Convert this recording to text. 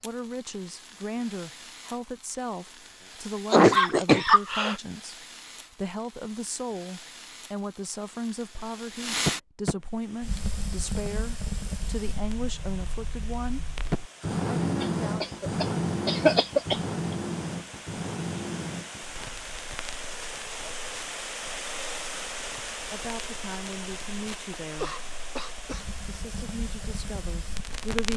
What are riches, grandeur, health itself, to the luxury of a pure conscience, the health of the soul, and what the sufferings of poverty, disappointment, despair, to the anguish of an afflicted one? I cannot doubt about the time when we can meet you there. Assisted me to discover whither